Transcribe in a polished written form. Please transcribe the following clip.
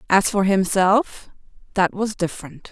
As for himself, that was different.